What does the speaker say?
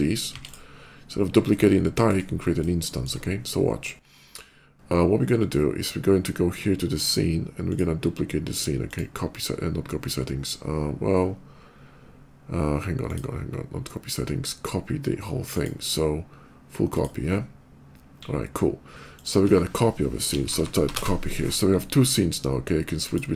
these. Instead of duplicating the tire, you can create an instance, okay? So watch. What we're going to do is we're going to go here to the scene, and we're going to duplicate the scene, okay? Copy set, not copy settings. Hang on, not copy settings. Copy the whole thing. So full copy, yeah? All right, cool. So we got a copy of a scene. So type copy here. So we have two scenes now, okay? You can switch between